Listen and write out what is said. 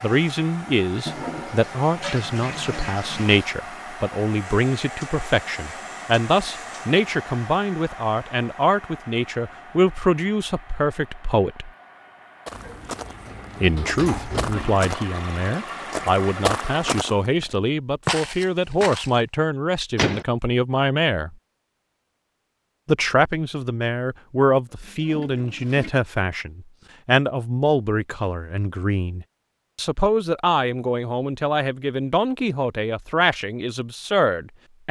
The reason is that art does not surpass nature, but only brings it to perfection, and thus nature combined with art and art with nature will produce a perfect poet. In truth, replied he on the mare, I would not pass you so hastily, but for fear that horse might turn restive in the company of my mare. The trappings of the mare were of the field and Ginetta fashion, and of mulberry color and green. Suppose that I am going home until I have given Don Quixote a thrashing is absurd,